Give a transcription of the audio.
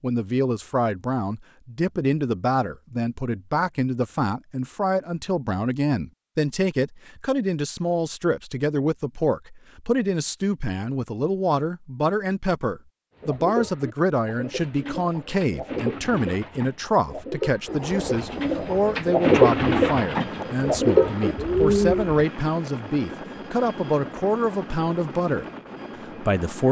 When the veal is fried brown, dip it into the batter, then put it back into the fat, and fry it until brown again. Then take it, cut it into small strips together with the pork, put it in a stewpan with a little water, butter, and pepper. The bars of the gridiron should be concave and terminate in a trough to catch the juices, or they will drop in the fire and smoke the meat. For 7 or 8 pounds of beef, cut up about 1/4 pound of butter. By the